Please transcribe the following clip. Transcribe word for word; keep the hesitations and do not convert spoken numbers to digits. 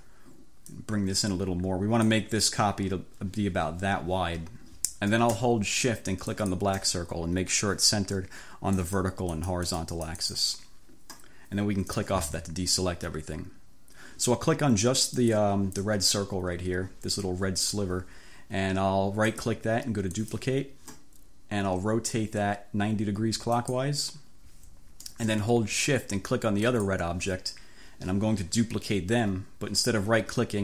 Bring this in a little more. We want to make this copy to be about that wide. And then I'll hold shift and click on the black circle and make sure it's centered on the vertical and horizontal axis. And then we can click off that to deselect everything. So I'll click on just the, um, the red circle right here, this little red sliver, and I'll right click that and go to duplicate, and I'll rotate that ninety degrees clockwise, and then hold shift and click on the other red object, and I'm going to duplicate them, but instead of right clicking